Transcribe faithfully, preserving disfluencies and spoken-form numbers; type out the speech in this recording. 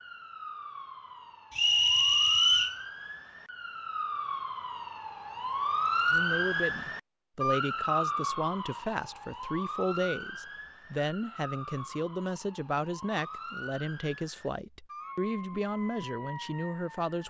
When they were bidden, the lady caused the swan to fast for three full days. Then, having concealed the message about his neck, let him take his flight. Grieved beyond measure when she knew her father's